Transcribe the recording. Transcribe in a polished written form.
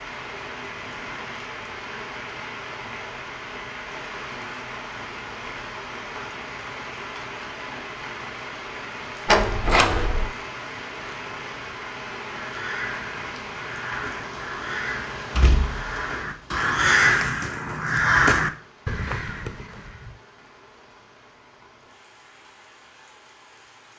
(no speech)